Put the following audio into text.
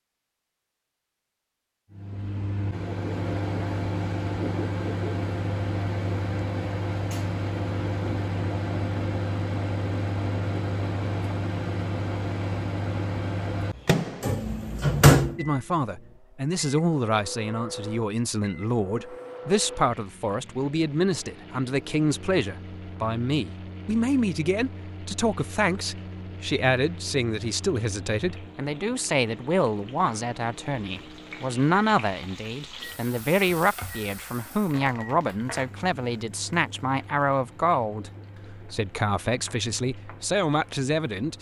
My father, and this is all that I say in answer to your insolent lord. This part of the forest will be administered under the king's pleasure by me. We may meet again to talk of thanks, she added, seeing that he still hesitated. And they do say that Will was at our tourney. Was none other, indeed, than the very Roughbeard from whom young Robin so cleverly did snatch my arrow of gold, said Carfax viciously. So much is evident.